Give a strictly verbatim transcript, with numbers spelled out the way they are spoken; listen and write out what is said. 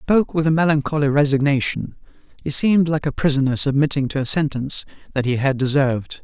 spoke with a melancholy resignation. He seemed like a prisoner submitting to a sentence that he had deserved.